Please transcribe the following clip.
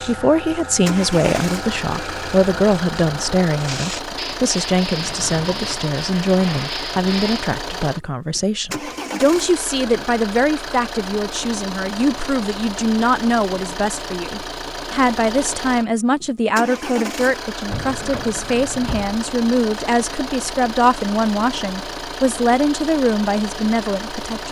Before he had seen his way out of the shop, or the girl had done staring at him, Mrs. Jenkins descended the stairs and joined them, having been attracted by the conversation. Don't you see that by the very fact of your choosing her, you prove that you do not know what is best for you? Had by this time as much of the outer coat of dirt which encrusted his face and hands removed as could be scrubbed off in one washing, was led into the room by his benevolent protectress.